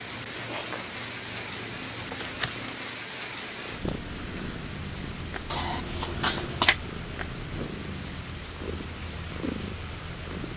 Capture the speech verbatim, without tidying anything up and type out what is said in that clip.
(no speech)